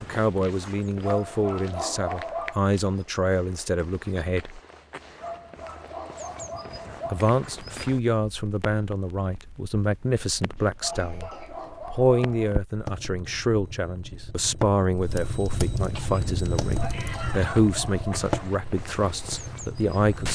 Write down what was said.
The cowboy was leaning well forward in his saddle, eyes on the trail instead of looking ahead. Advanced a few yards from the band on the right was a magnificent black stallion, pawing the earth and uttering shrill challenges, sparring with their forefeet like fighters in the ring, their hooves making such rapid thrusts that the eye could